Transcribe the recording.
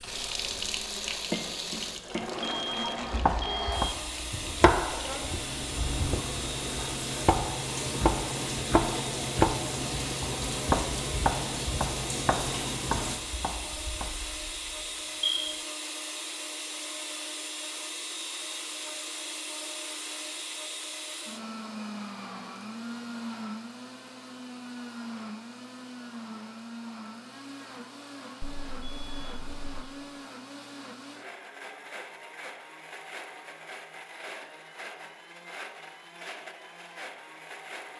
(no speech)